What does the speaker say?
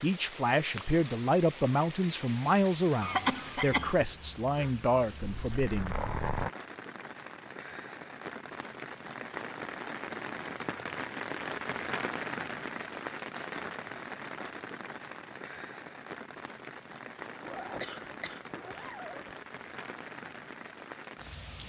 Each flash appeared to light up the mountains for miles around, their crests lying dark and forbidding.